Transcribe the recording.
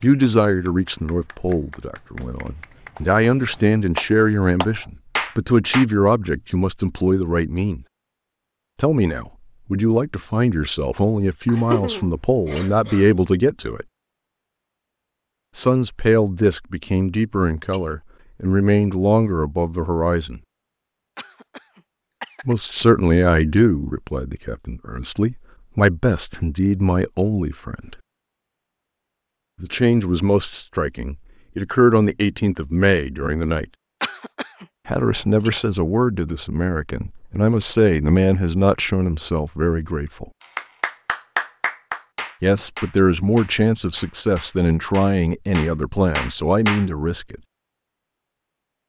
You desire to reach the North Pole, the doctor went on. And I understand and share your ambition. But to achieve your object, you must employ the right means. Tell me now, would you like to find yourself only a few miles from the pole and not be able to get to it? Sun's pale disk became deeper in color and remained longer above the horizon. Most certainly I do, replied the captain earnestly. My best, indeed my only friend. The change was most striking. It occurred on the 18th of May during the night. Hatteras never says a word to this American, and I must say the man has not shown himself very grateful. Yes, but there is more chance of success than in trying any other plan, so I mean to risk it.